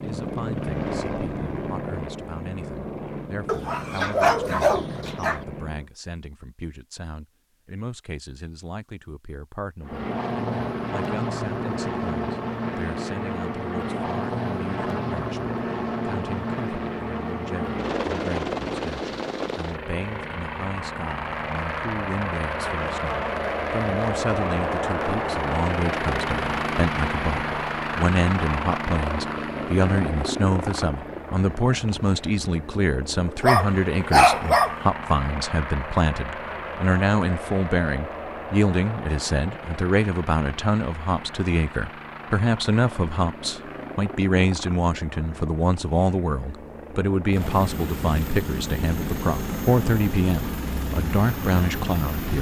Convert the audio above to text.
It is a fine thing to see people who are earnest about anything. Therefore, however extravagant the power of the brag ascending from Puget Sound, in most cases it is likely to appear pardonable. Like young sapling supplies, they are sending out their roots far and near from nourishment, counting comfortably on longevity and grandeur, and will bathe in the high sky when a cool wind waves from the snow. From the more southerly of the two peaks, a long-range coastline, bent like a bow, one end in the hot plains, the other in the snow of the summit. On the portions most easily cleared, some 300 acres of hop vines have been planted and are now in full bearing, yielding, it is said, at the rate of about a ton of hops to the acre. Perhaps enough of hops might be raised in Washington for the wants of all the world, but it would be impossible to find pickers to handle the crop. 4:30 p.m. A dark brownish cloud appeared